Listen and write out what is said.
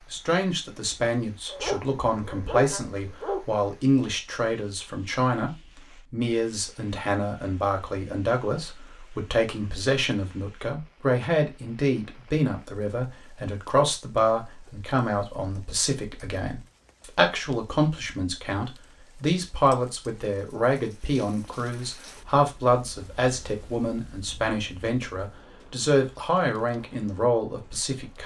Strange that the Spaniards should look on complacently while English traders from China, Mears and Hanna and Berkeley and Douglas, were taking possession of Nootka. Gray had indeed been up the river and had crossed the bar and come out on the Pacific again. If actual accomplishments count, these pilots with their ragged peon crews, half-bloods of Aztec woman and Spanish adventurer, deserve higher rank in the roll of Pacific